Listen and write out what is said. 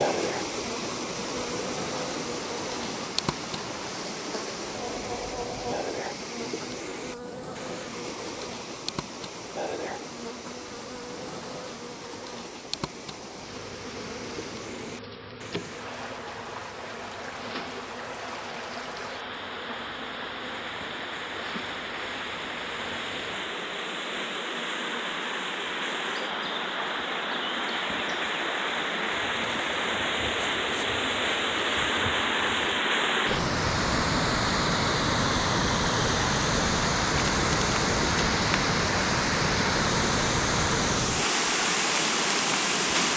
(no speech)